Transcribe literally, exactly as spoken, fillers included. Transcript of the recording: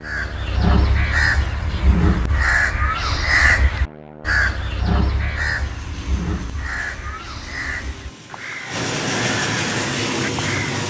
(no speech)